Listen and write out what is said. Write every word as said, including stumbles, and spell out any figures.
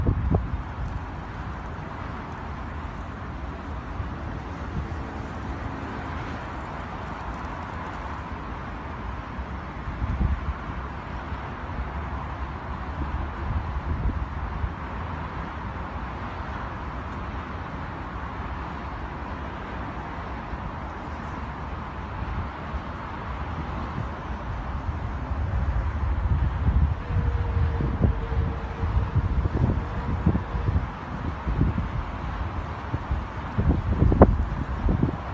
(no speech)